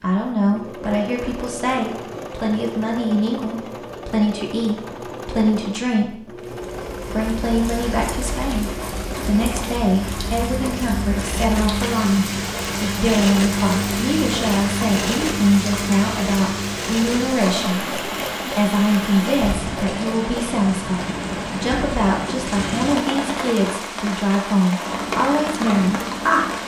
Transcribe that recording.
I don't know, but I hear people say, plenty of money in England, plenty to eat, plenty to drink. Bring plenty of money back to Spain. The next day, Edward and Comfort set off for London. With Billy on the clock, neither shall I say anything just now about remuneration, as I am convinced that you will be satisfied. Jump about just like one of these kids who drive home, always merry.